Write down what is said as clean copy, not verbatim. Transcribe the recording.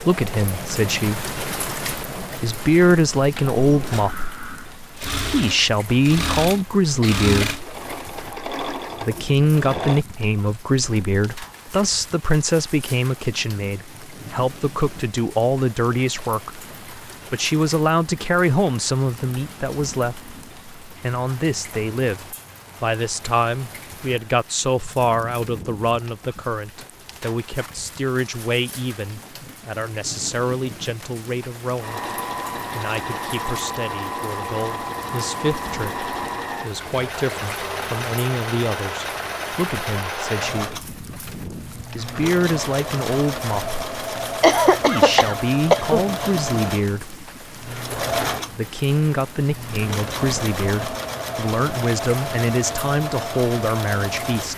"Look at him," said she. "His beard is like an old moth. He shall be called Grizzly Beard." The king got the nickname of Grizzly Beard. Thus the princess became a kitchen maid, helped the cook to do all the dirtiest work, but she was allowed to carry home some of the meat that was left, and on this they lived. By this time, we had got so far out of the run of the current that we kept steerage way even at our necessarily gentle rate of rowing, and I could keep her steady toward the goal. This 5th trip was quite different from any of the others. "Look at him," said she. "His beard is like an old moth. He shall be called Grizzly Beard." The king got the nickname of Grizzly Beard. He learnt wisdom, and it is time to hold our marriage feast.